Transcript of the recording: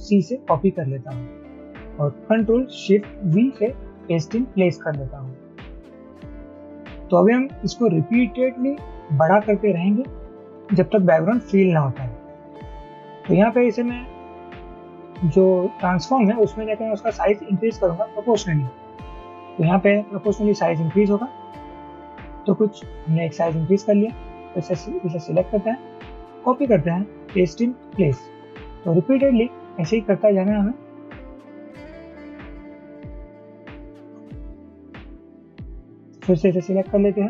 C से copy कर लेता हूँ और कंट्रोल शिफ्ट V से पेस्ट इन प्लेस कर लेता हूँ। तो अभी हम इसको रिपीटेडली बड़ा करते रहेंगे जब तक बैकग्राउंड फिल ना होता है। तो यहाँ पे इसे मैं जो ट्रांसफॉर्म है उसमें जाकर मैं उसका साइज इंक्रीज करूँगा प्रोपोर्शनली। तो यहाँ पे प्रोपोर्शनली साइज इंक्रीज होगा, तो कुछ हमने एक साइज इंक्रीज कर लिया। तो इसे सिलेक्ट करते हैं, कॉपी करते हैं, पेस्ट इन प्लेस। तो रिपीटेडली ऐसे ही करता जाना है हमें। फिर से इसे सिलेक्ट कर लेते हैं,